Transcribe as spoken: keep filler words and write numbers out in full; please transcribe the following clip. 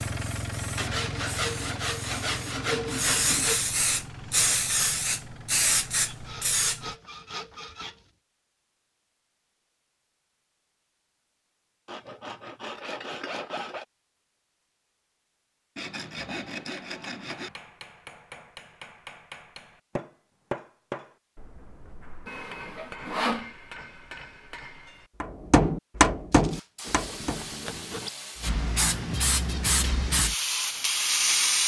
(no speech)